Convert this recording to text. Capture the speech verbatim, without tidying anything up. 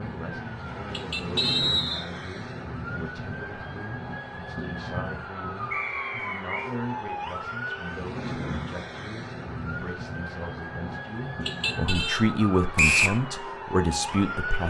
Sorry for you, and not learn great lessons from those who reject you and embrace themselves against you, or who treat you with contempt or dispute the path